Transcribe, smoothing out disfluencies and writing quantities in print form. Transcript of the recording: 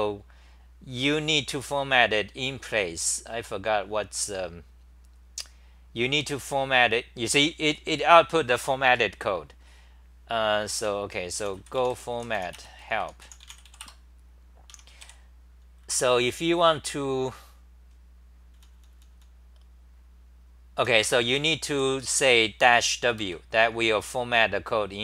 you need to format it in place. I forgot what's you need to format it. You see it output the formatted code. So go format help. So if you want to, so you need to say -w, that will format the code in